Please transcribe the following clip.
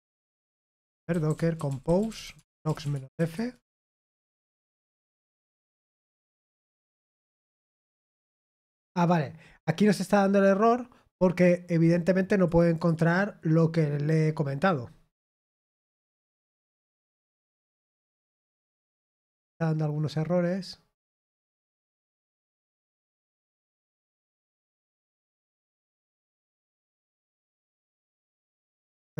Docker, compose, nox-f. Ah, vale. Aquí nos está dando el error porque evidentemente no puedo encontrar lo que le he comentado. Está dando algunos errores.